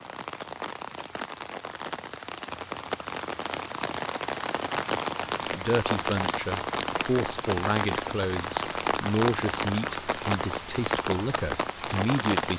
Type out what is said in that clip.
Dirty furniture, coarse or ragged clothes, nauseous meat, and distasteful liquor immediately